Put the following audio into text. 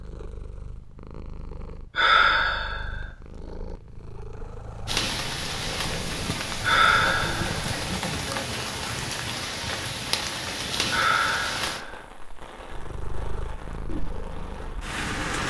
(no speech)